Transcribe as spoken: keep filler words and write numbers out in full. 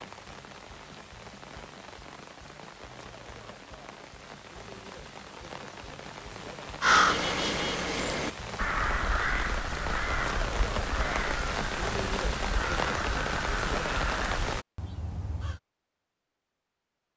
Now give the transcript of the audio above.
(no speech)